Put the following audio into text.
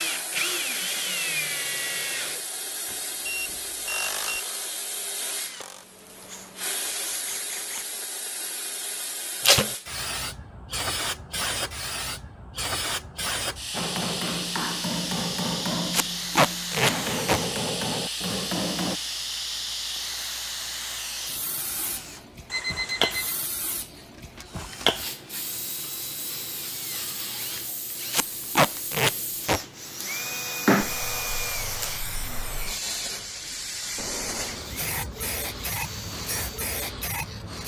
(no speech)